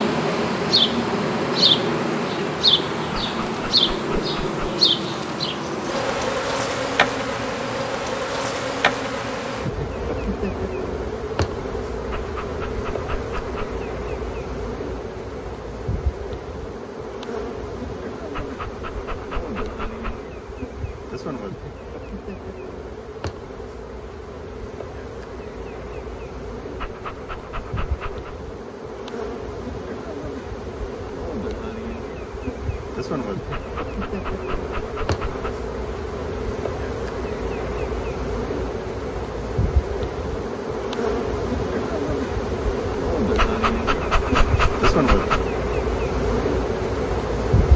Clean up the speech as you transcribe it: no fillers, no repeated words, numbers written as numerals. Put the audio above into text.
This one was. This one was. This one was.